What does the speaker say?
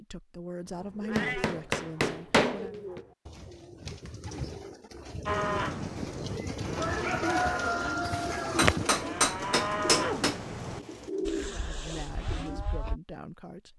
took the words out of my mouth, Your Excellency. Mad in his broken down carts.